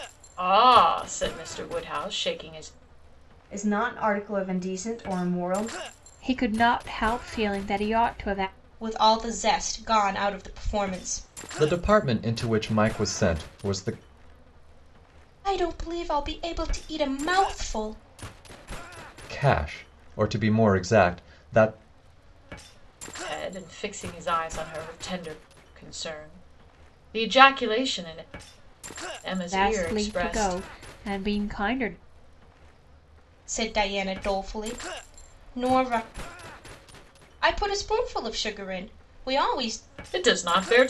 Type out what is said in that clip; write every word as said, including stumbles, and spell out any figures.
Ah, said Mister Woodhouse, shaking his... Is not an article of indecent or immoral? He could not help feeling that he ought to have acted with all the zest gone out of the performance. The department into which Mike was sent was the... I don't believe I'll be able to eat a mouthful. Cash, or to be more exact, that... Head, and fixing his eyes on her with tender concern. The ejaculation in it. Emma's ear expressed... to go, and being kinder... said Diana dolefully. Nora... I put a spoonful of sugar in. We always... It does not bear